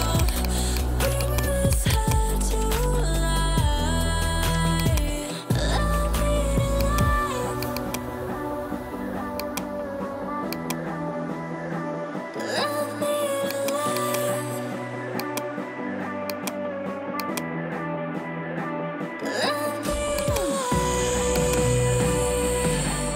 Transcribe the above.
(no speech)